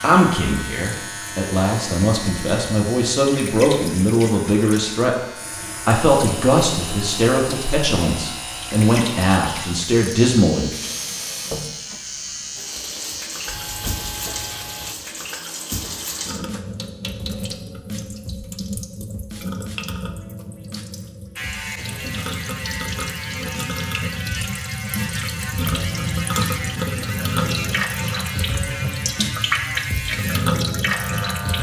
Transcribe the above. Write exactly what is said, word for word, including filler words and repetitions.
I'm king here. At last, I must confess, my voice suddenly broke in the middle of a vigorous threat. I felt a gust of hysterical petulance and went aft and stared dismally.